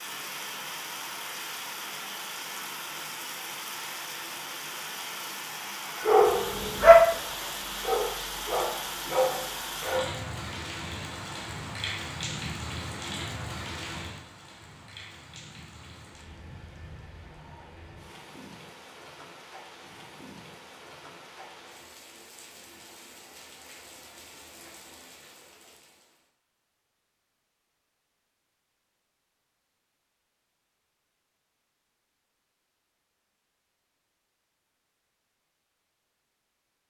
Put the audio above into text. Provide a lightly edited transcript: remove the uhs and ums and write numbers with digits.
(no speech)